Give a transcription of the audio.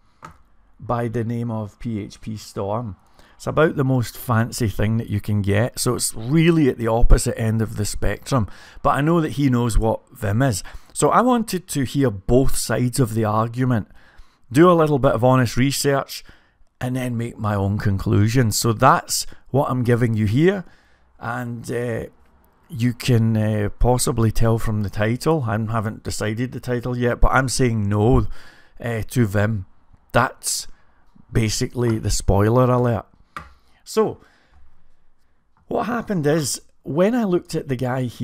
by the name of PHP Storm. It's about the most fancy thing that you can get, so it's really at the opposite end of the spectrum, but I know that he knows what Vim is. So I wanted to hear both sides of the argument, do a little bit of honest research, and then make my own conclusions. So that's what I'm giving you here, and you can possibly tell from the title, I haven't decided the title yet, but I'm saying no to Vim. That's basically the spoiler alert. So what happened is, when I looked at the guy